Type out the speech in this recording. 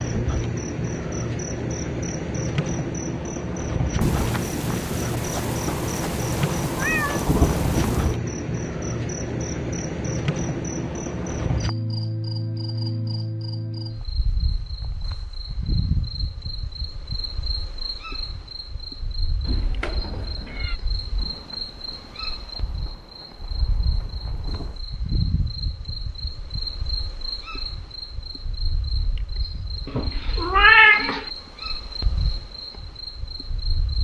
(no speech)